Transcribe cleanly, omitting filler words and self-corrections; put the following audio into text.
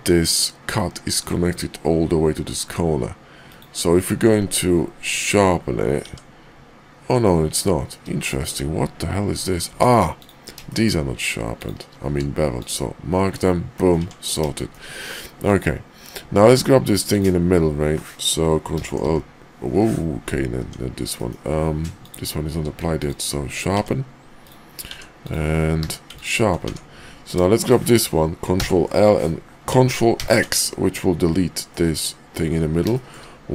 this cut is connected all the way to this corner. So if we're going to sharpen it, oh no, it's not. Interesting. What the hell is this? Ah, these are not sharpened. I mean beveled. So mark them. Boom. Sorted. Okay. Now let's grab this thing in the middle, right? So Control L. Whoa. Okay, not this one. This one is not applied yet. So sharpen and sharpen. So now let's grab this one. Control L and Control X, which will delete this thing in the middle.